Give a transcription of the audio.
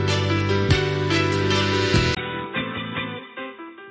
(no speech)